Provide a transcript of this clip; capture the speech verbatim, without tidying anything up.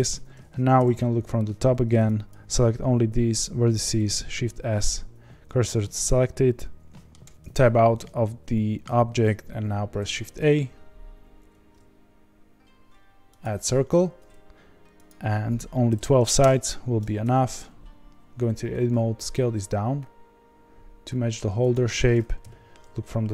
And now we can look from the top again, select only these vertices, Shift S, cursor selected, tab out of the object and now press Shift A, add circle, and only twelve sides will be enough. Go into edit mode, scale this down to match the holder shape, look from the